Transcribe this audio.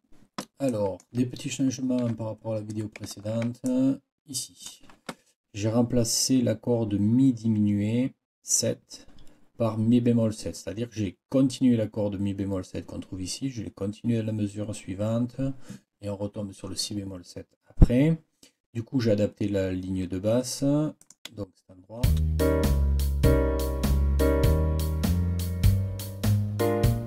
Alors, des petits changements par rapport à la vidéo précédente. Ici, j'ai remplacé l'accord de Mi diminué 7 par Mi bémol 7. C'est-à-dire que j'ai continué l'accord de Mi bémol 7 qu'on trouve ici. Je l'ai continué à la mesure suivante. Et on retombe sur le Si bémol 7 après. Du coup, j'ai adapté la ligne de basse. Donc, cet endroit.